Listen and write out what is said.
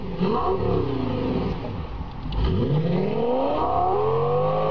(no speech)